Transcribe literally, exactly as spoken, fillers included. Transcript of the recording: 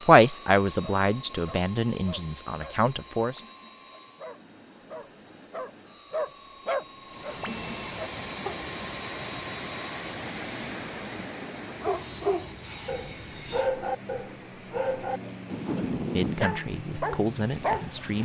Twice I was obliged to abandon engines on account of forest. Mid-country with coals in it and the stream